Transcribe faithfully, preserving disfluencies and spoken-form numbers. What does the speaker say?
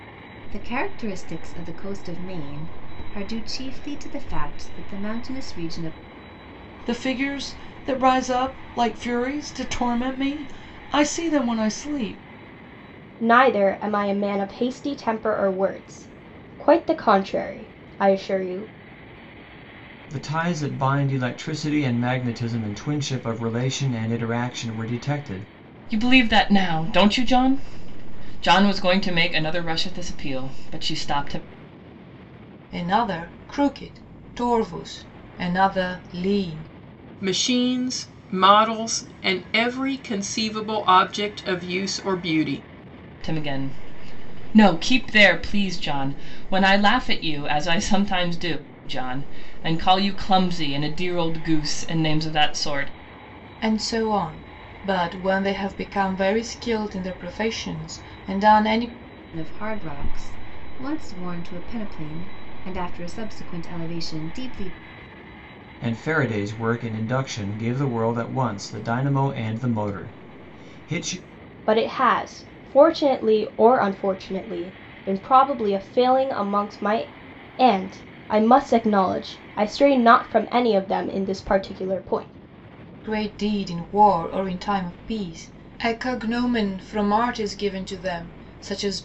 The characteristics of the coast of Maine are due chiefly to the fact that the mountainous region of the figures that rise up like furies to torment me, I see them when I sleep. Neither am I a man of hasty temper or words. Quite the contrary, I assure you. The ties that bind electricity and magnetism in twinship of relation and interaction were detected. You believe that now, don't you, John? John was going to make another rush at this appeal, but she stopped him. Another crooked, torvus, another lean. Machines, models, and every conceivable object of use or beauty. Him again. No, keep there, please, John. When I laugh at you, as I sometimes do, John, and call you clumsy and a dear old goose, and names of that sort. And so on. But when they have become very skilled in their professions, and done any of hard rocks, once worn to a peneplain, and after a subsequent elevation deeply. And Faraday's work in induction gave the world at once the dynamo and the motor. Hitch. But it has, fortunately or unfortunately, been probably a failing amongst my, and I must acknowledge, I stray not from any of them in this particular point. Great deed in war or in time of peace, a cognomen from art is given to them, such as